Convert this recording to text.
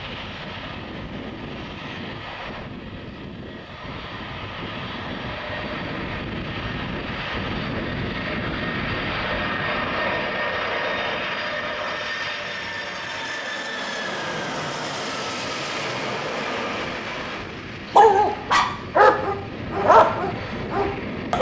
(no speech)